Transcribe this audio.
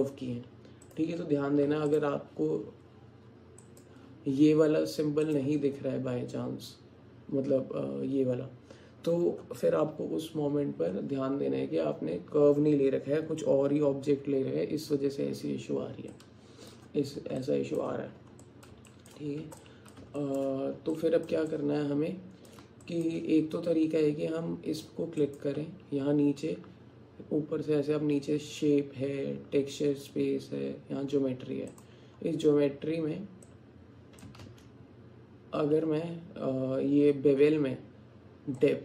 की है, ठीक है। तो ध्यान देना, अगर आपको ये वाला सिंबल नहीं दिख रहा है बाय चांस, मतलब ये वाला, तो फिर आपको उस मोमेंट पर ध्यान देना है कि आपने कर्व नहीं ले रखा है, कुछ और ही ऑब्जेक्ट ले रहे हैं, इस वजह से ऐसी इशू आ रही है, ऐसा इशू आ रहा है, ठीक है। तो फिर अब क्या करना है हमें कि एक तो तरीका है कि हम इसको क्लिक करें यहाँ नीचे, ऊपर से ऐसे, अब नीचे शेप है, टेक्सचर स्पेस है, यहाँ ज्योमेट्री है। इस ज्योमेट्री में अगर मैं ये बेवल में डेप्थ